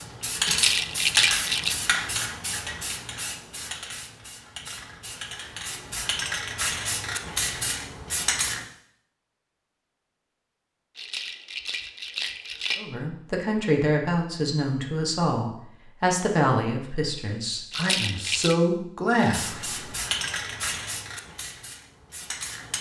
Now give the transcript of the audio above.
The country thereabouts is known to us all as the Valley of Pistris. I am so glad.